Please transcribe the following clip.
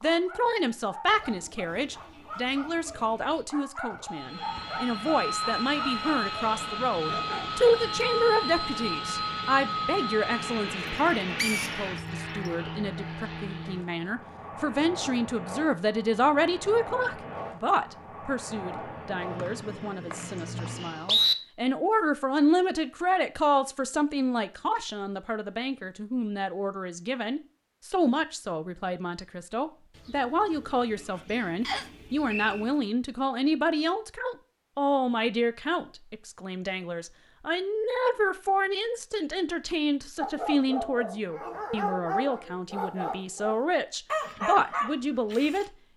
Then, throwing himself back in his carriage, Danglars called out to his coachman, in a voice that might be heard across the road, "To the Chamber of Deputies!" "I beg your Excellency's pardon," interposed the steward in a deprecating manner, "for venturing to observe that it is already 2 o'clock. But," pursued Danglars with one of his sinister smiles, "an order for unlimited credit calls for something like caution on the part of the banker to whom that order is given." "So much so," replied Monte Cristo, "that while you call yourself baron, you are not willing to call anybody else count." "Oh, my dear count," exclaimed Danglars, "I never for an instant entertained such a feeling towards you. If you were a real count, you wouldn't be so rich. But, would you believe it?